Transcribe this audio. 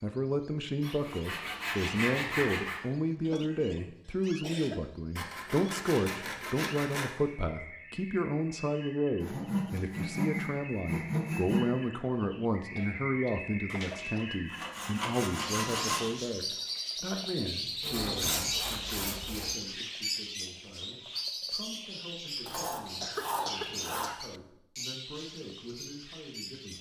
Ever let the machine buckle? There's a man killed only the other day through his wheel buckling. Don't scorch, don't ride on the footpath. Keep your own side of the road. And if you see a tram line, go around the corner at once and hurry off into the next county. And always right up before dark. That man, comes to help in the company and then break out with an entirely different